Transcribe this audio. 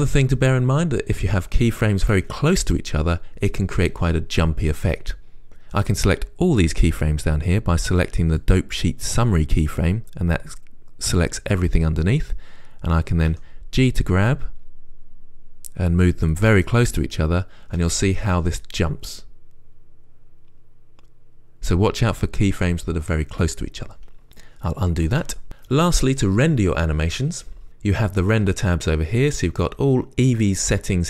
The thing to bear in mind that if you have keyframes very close to each other, it can create quite a jumpy effect. I can select all these keyframes down here by selecting the Dope Sheet Summary keyframe, and that selects everything underneath, and I can then G to grab and move them very close to each other, and you'll see how this jumps. So watch out for keyframes that are very close to each other. I'll undo that. Lastly, to render your animations, you have the render tabs over here, so you've got all Eevee's settings